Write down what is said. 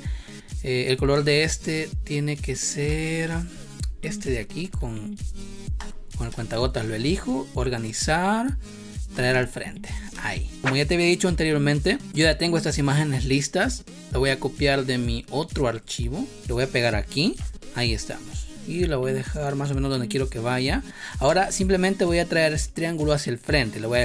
El color de este tiene que ser este de aquí con el cuentagotas. Lo elijo, organizar, traer al frente. Ahí. Como ya te había dicho anteriormente, yo ya tengo estas imágenes listas. La voy a copiar de mi otro archivo. Lo voy a pegar aquí. Ahí estamos. Y la voy a dejar más o menos donde quiero que vaya. Ahora simplemente voy a traer este triángulo hacia el frente. Le voy a